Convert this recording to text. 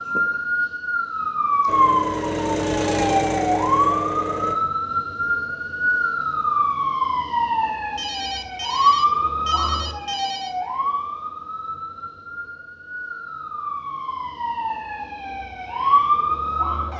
(no speech)